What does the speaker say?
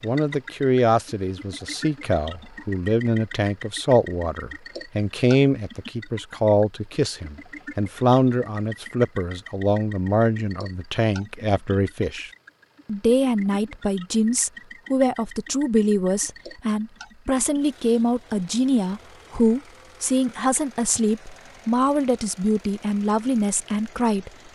One of the curiosities was a sea cow who lived in a tank of salt water and came at the keeper's call to kiss him and flounder on its flippers along the margin of the tank after a fish. Day and night by jinns who were of the true believers, and presently came out a jinniyah who, seeing Hasan asleep, marveled at his beauty and loveliness and cried,